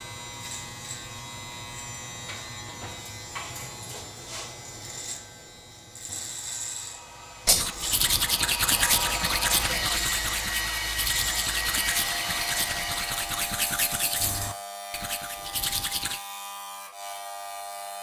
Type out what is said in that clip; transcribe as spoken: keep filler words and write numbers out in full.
(no speech)